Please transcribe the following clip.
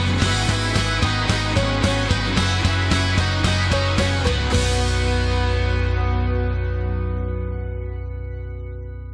(no speech)